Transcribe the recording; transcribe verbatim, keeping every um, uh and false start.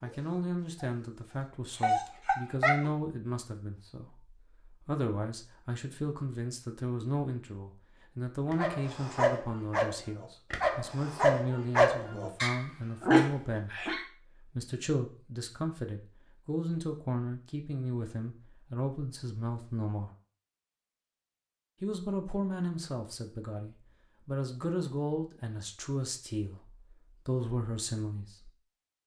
I can only understand that the fact was so because I know it must have been so. Otherwise, I should feel convinced that there was no interval, and that the one occasion trod upon the other's heels, as Mirthful merely answered with a frown and a formal bang. Mister Cho, discomfited, goes into a corner, keeping me with him, and opens his mouth no more. He was but a poor man himself, said Pegati, but as good as gold and as true as steel. Those were her similes.